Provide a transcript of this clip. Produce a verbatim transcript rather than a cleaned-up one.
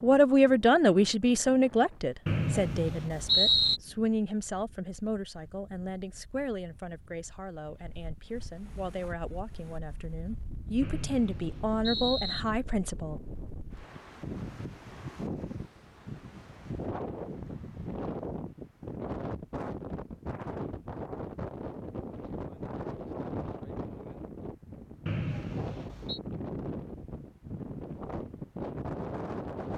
"What have we ever done that we should be so neglected?" said David Nesbitt, swinging himself from his motorcycle and landing squarely in front of Grace Harlow and Ann Pearson while they were out walking one afternoon. "You pretend to be honorable and high principled."